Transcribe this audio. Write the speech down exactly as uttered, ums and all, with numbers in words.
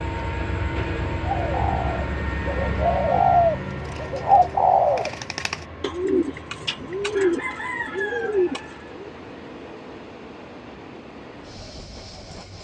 (no speech)